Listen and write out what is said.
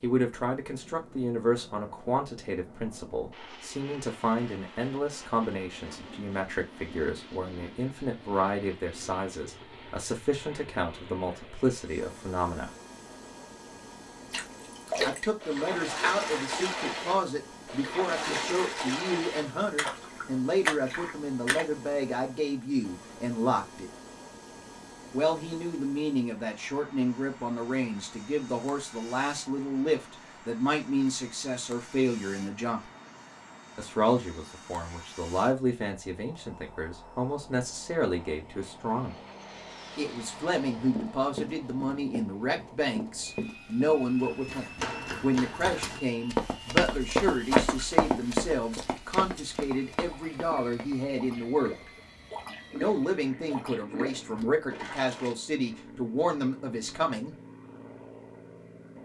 He would have tried to construct the universe on a quantitative principle, seeming to find in endless combinations of geometric figures or in the infinite variety of their sizes a sufficient account of the multiplicity of phenomena. I took the letters out of the secret closet before I could show it to you and Hunter, and later I put them in the leather bag I gave you and locked it. Well, he knew the meaning of that shortening grip on the reins to give the horse the last little lift that might mean success or failure in the jump. Astrology was the form which the lively fancy of ancient thinkers almost necessarily gave to astronomy. It was Fleming who deposited the money in the wrecked banks, knowing what would happen. When the crash came, Butler's sureties, to save themselves, confiscated every dollar he had in the world. No living thing could have raced from Rickert to Caswell City to warn them of his coming.